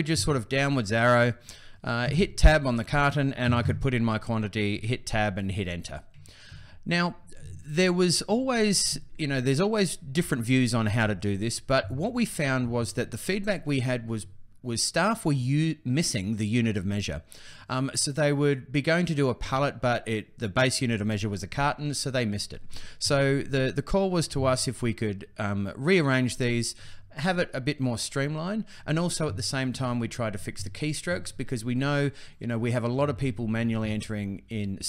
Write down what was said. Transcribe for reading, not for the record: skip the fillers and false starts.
just sort of downwards arrow, hit tab on the carton, and I could put in my quantity, hit tab and hit enter. Now, there was always, there's always different views on how to do this, but what we found was that the feedback we had was staff were missing the unit of measure. So they would be going to do a pallet, but the base unit of measure was a carton, so they missed it. So the call was to us if we could rearrange these, have it a bit more streamlined, and also at the same time we tried to fix the keystrokes, because we know we have a lot of people manually entering in